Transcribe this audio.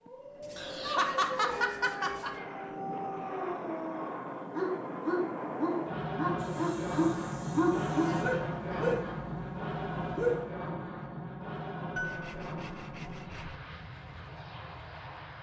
(no speech)